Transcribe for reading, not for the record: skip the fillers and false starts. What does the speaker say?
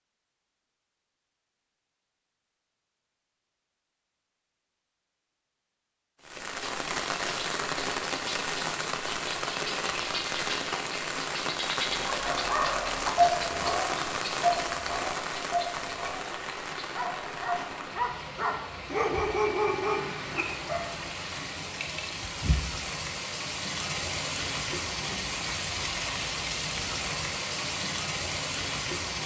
(no speech)